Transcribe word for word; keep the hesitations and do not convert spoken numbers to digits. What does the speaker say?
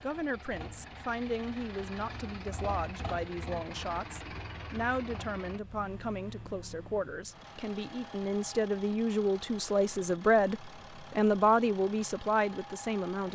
Governor Prince, finding he was not to be dislodged by these long shots, now determined upon coming to closer quarters, can be eaten instead of the usual two slices of bread, and the body will be supplied with the same amount